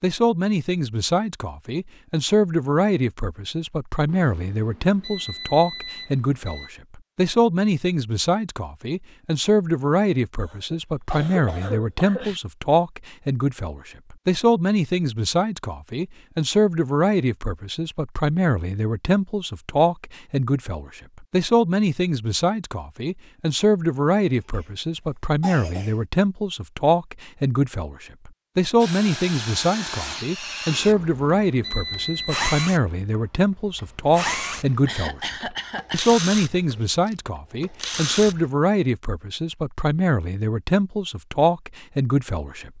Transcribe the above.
They sold many things besides coffee and served a variety of purposes, but primarily they were temples of talk and good fellowship. They sold many things besides coffee and served a variety of purposes, but primarily they were temples of talk and good fellowship. They sold many things besides coffee and served a variety of purposes, but primarily they were temples of talk and good fellowship. They sold many things besides coffee and served a variety of purposes, but primarily they were temples of talk and good fellowship. They sold many things besides coffee and served a variety of purposes, but primarily they were temples of talk and good fellowship. They sold many things besides coffee and served a variety of purposes, but primarily they were temples of talk and good fellowship.